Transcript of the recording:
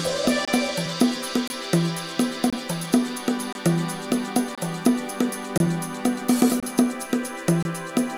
(no speech)